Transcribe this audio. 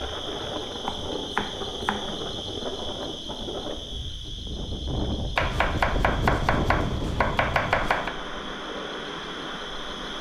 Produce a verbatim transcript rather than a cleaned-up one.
(no speech)